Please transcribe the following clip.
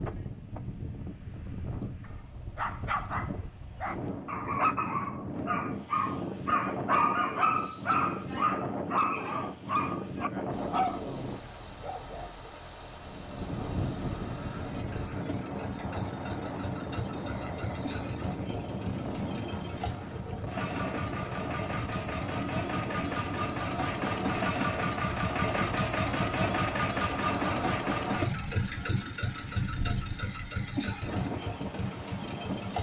(no speech)